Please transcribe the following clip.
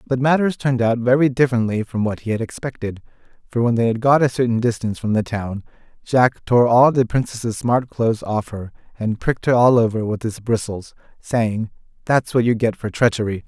But matters turned out very differently from what he had expected, for when they had got a certain distance from the town, Jack tore all the princess's smart clothes off her and pricked her all over with his bristles, saying, "That's what you get for treachery."